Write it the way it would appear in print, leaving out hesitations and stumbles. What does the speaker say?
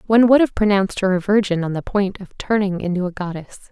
one would have pronounced her a virgin on the point of turning into a goddess.